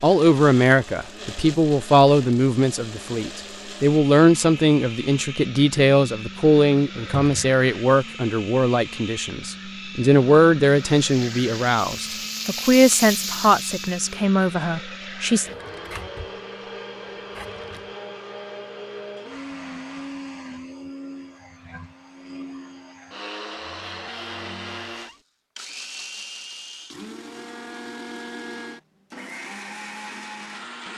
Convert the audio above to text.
All over America, the people will follow the movements of the fleet. They will learn something of the intricate details of the pulling and commissariat work under warlike conditions. And in a word, their attention will be aroused. A queer sense of heart-sickness came over her.